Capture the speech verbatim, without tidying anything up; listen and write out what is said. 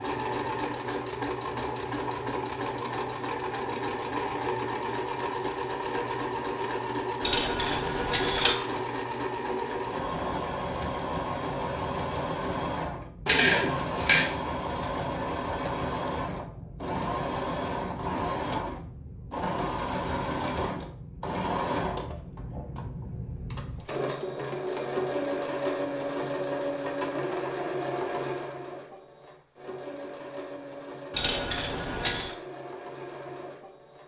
(no speech)